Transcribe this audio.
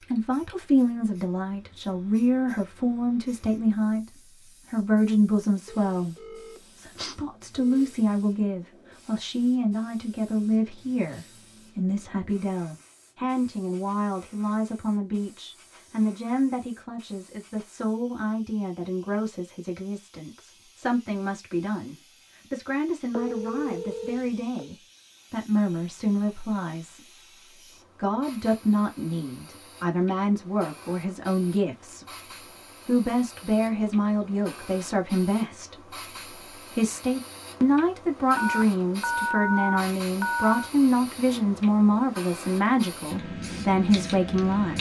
And vital feelings of delight shall rear her form to stately height, her virgin bosom swell. Such thoughts to Lucy I will give, while she and I together live here, in this happy dell. Panting and wild he lies upon the beach, and the gem that he clutches is the sole idea that engrosses his existence. Something must be done. Miss Grandison might arrive this very day. That murmur soon replies, God doth not need either man's work or his own gifts. Who best bear his mild yoke, they serve him best. His state night that brought dreams to Ferdinand Armine brought him not visions more marvelous and magical than his waking life.